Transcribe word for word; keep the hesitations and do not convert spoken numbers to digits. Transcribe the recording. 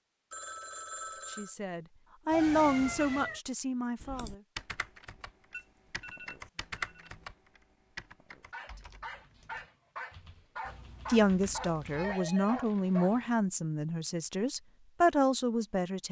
She said, "I long so much to see my father." The youngest daughter was not only more handsome than her sisters, but also was better tempered.